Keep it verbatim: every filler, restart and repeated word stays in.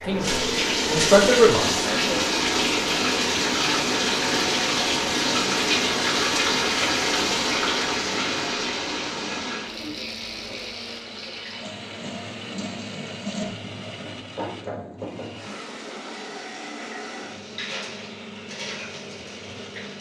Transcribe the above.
Constructive remarks.